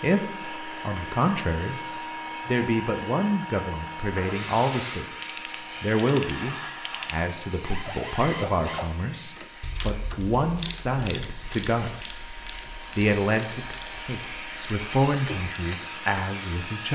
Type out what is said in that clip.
If, on the contrary, there be but one government pervading all the states, there will be, as to the principal part of our commerce, but one side to guard, the Atlantic coast, with foreign countries as with each other.